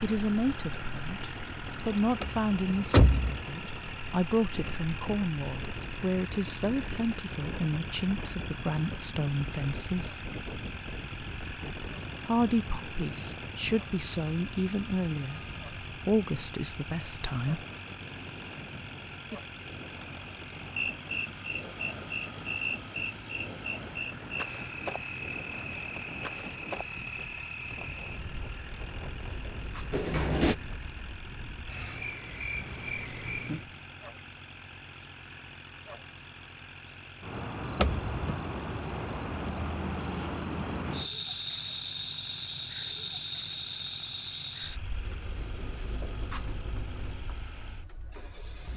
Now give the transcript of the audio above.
It is a native plant, but not found in this neighbourhood. I brought it from Cornwall, where it is so plentiful in the chinks of the granite stone fences. Hardy poppies should be sown even earlier. August is the best time.